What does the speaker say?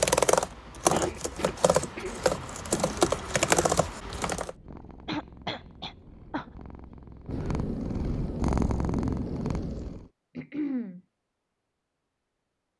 (no speech)